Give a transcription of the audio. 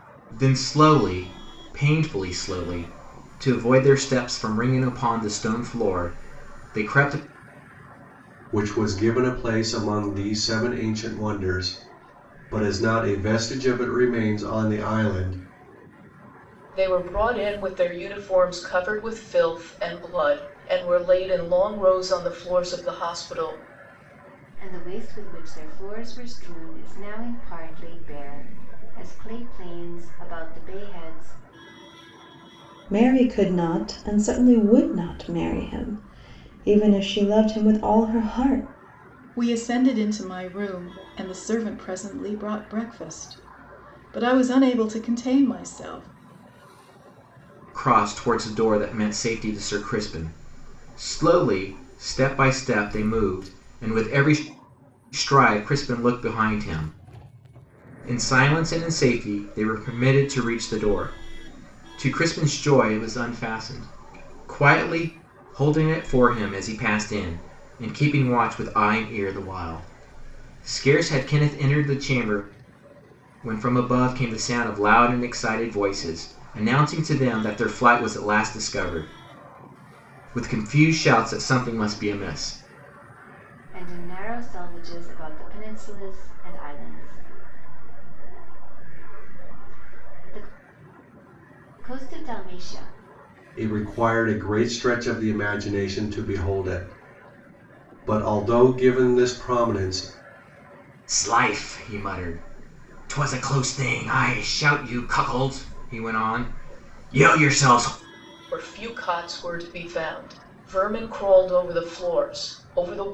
Then slowly, painfully slowly, to avoid their steps from ringing upon the stone floor, they crept, which was given a place among these 7 ancient wonders, but as not a vestige of it remains on the island. They were brought in with their uniforms covered with filth and blood, and were laid in long rows on the floors of the hospital. And the waste with which their floors were strewn is now in part laid bare, as clay plains about the bay heads. Mary could not, and certainly would not, marry him, even if she loved him with all her heart. We ascended into my room, and the servant presently brought breakfast. But I was unable to contain myself. Crossed towards the door that meant safety to Sir Crispin. Slowly, step by step, they moved, and with every stride Crispin looked behind him. In silence and in safety, they were permitted to reach the door. To Crispin's joy, it was unfastened. Quietly holding it for him as he passed in, and keeping watch with eye and ear the while. Scarce had Kenneth entered the chamber when from above came the sound of loud and excited voices, announcing to them that their flight was at last discovered, with confused shouts that something must be amiss. And in narrow selvages about the peninsulas and islands. The coast of Dalmatia. It required a great stretch of the imagination to behold it. But although given this prominence, "'Slife," he muttered. "'Twas a close thing. Aye, shout, you cuckolds," he went on. "Yell yourselves." Where few cots were to be found. Vermin crawled over the floors, over the